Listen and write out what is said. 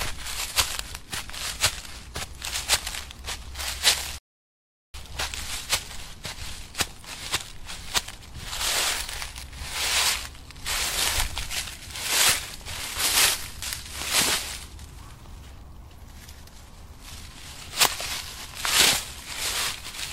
(no speech)